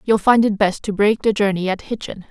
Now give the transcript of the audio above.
you'll find it best to break the journey at Hitchin.